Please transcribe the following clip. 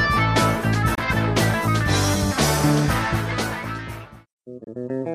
(no speech)